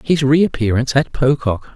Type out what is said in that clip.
his reappearance at Pocock.